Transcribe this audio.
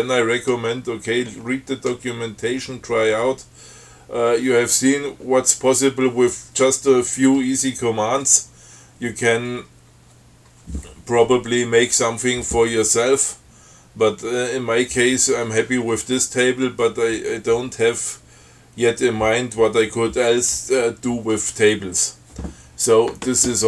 And I recommend, okay, read the documentation, try out. You have seen what's possible with just a few easy commands. You can probably make something for yourself, but in my case I'm happy with this table, but I don't have yet in mind what I could else do with tables. So this is